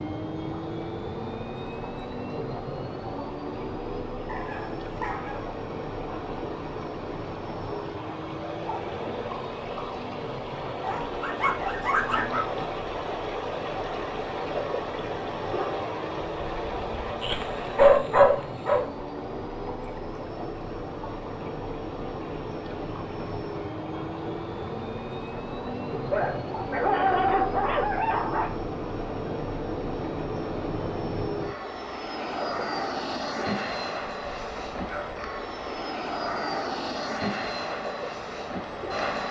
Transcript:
(no speech)